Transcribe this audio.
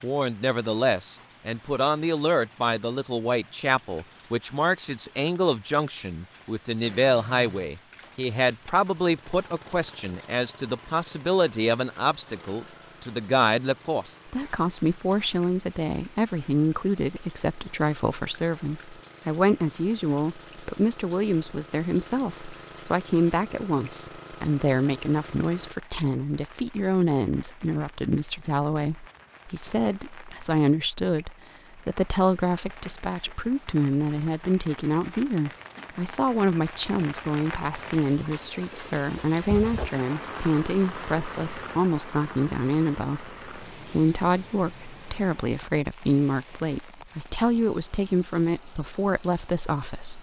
warned nevertheless, and put on the alert by the little white chapel, which marks its angle of junction with the Nivelles highway. He had probably put a question as to the possibility of an obstacle to the guide Lacoste. That cost me 4 shillings a day, everything included, except a trifle for servants. I went as usual, but Mr. Williams was there himself, so I came back at once. "And there make enough noise for 10, and defeat your own ends," interrupted Mr. Galloway. He said, as I understood, that the telegraphic dispatch proved to him that it had been taken out here. "I saw one of my chums going past the end of the street, sir, and I ran after him, panting, breathless, almost knocking down Annabel. Came Todd York, terribly afraid of being marked late. I tell you it was taken from it before it left this office.